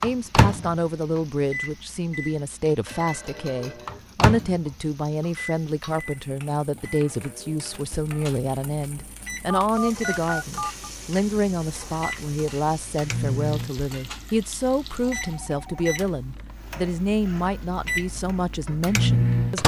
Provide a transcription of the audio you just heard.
Ames passed on over the little bridge, which seemed to be in a state of fast decay, unattended to by any friendly carpenter now that the days of its use were so nearly at an end, and on into the garden, lingering on the spot where he had last said farewell to Lily. He had so proved himself to be a villain that his name might not be so much as mentioned. As